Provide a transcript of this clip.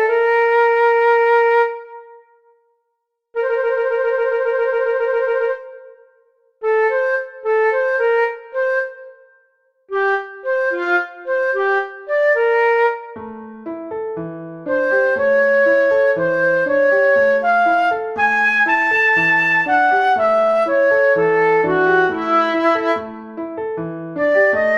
(no speech)